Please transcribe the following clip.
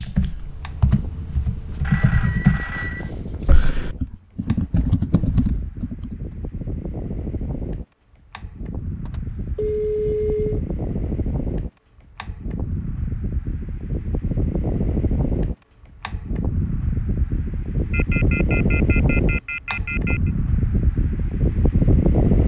(no speech)